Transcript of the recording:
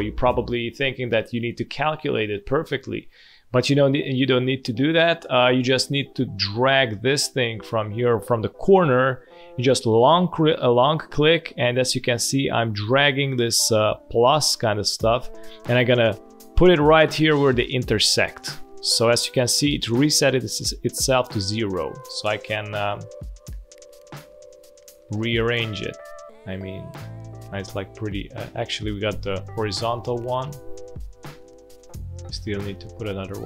You're probably thinking that you need to calculate it perfectly, but you don't need to do that. You just need to drag this thing from here, from the corner. You just long click, and as you can see, I'm dragging this plus kind of stuff, and I'm gonna put it right here where they intersect. So as you can see, it reset itself to 0. So I can rearrange it. I mean, it's like pretty, actually we got the horizontal one. Still need to put another one.